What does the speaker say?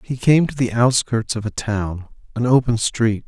He came to the outskirts of a town, an open street.